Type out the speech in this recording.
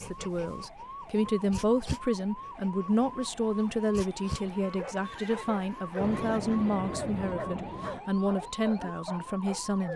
the two earls, committed them both to prison, and would not restore them to their liberty till he had exacted a fine of 1,000 marks from Hereford, and one of 10,000 from his son-in-law.